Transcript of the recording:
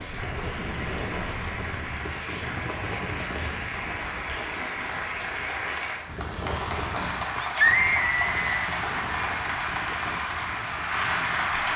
(no speech)